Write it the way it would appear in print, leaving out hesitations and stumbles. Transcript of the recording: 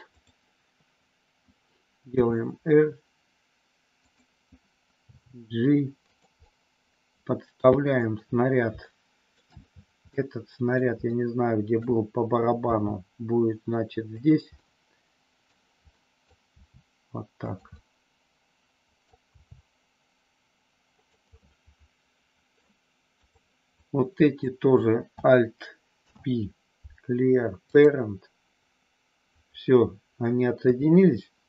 Делаем R, G, подставляем снаряд. Этот снаряд, я не знаю, где был, по барабану, будет, значит, здесь. Вот так. Вот эти тоже Alt-P, Clear Parent. Все, они отсоединились.